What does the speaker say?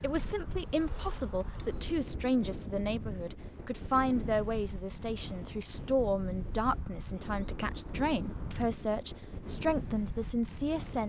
It was simply impossible that two strangers to the neighbourhood could find their way to the station through storm and darkness in time to catch the train. Her search strengthened the sincere sense